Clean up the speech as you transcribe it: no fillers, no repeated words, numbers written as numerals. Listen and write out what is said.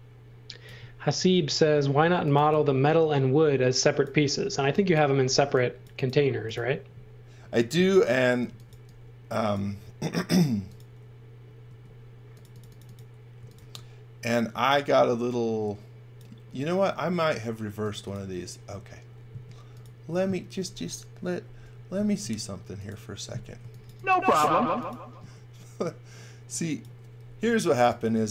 Hasib says, why not model the metal and wood as separate pieces? And I think you have them in separate containers, right? I do, and and I got a little, you know what? I might have reversed one of these. Okay. Let me let me see something here for a second. No problem. See, here's what happened is